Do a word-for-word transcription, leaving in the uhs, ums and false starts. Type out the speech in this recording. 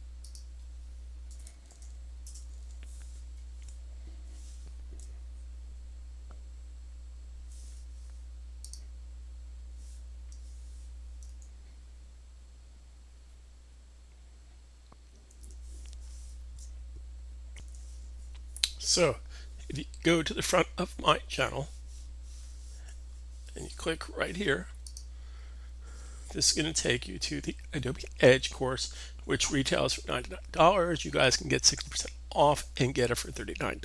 So if you go to the front of my channel and you click right here, this is going to take you to the Adobe Edge course, which retails for ninety-nine dollars. You guys can get sixty percent off and get it for thirty-nine dollars.